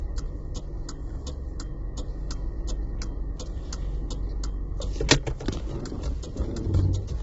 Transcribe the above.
(no speech)